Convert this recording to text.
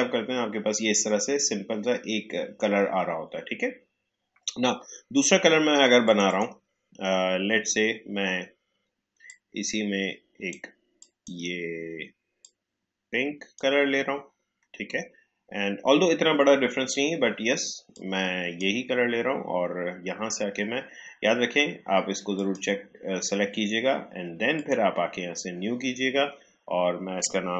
करते हैं आपके पास ये इस तरह से सिंपल सा एक कलर आ रहा होता है, ठीक है ना। दूसरा कलर मैं अगर बना रहा हूँ, लेट्स से मैं इसी में एक ये पिंक कलर ले रहा हूँ, ठीक है। एंड ऑल्दो इतना बड़ा डिफरेंस नहीं है, बट यस मैं यही कलर ले रहा हूँ और यहाँ से आके मैं, याद रखें आप इसको ज़रूर सेलेक्ट कीजिएगा एंड देन फिर आप आके यहाँ से न्यू कीजिएगा और मैं इसका नाम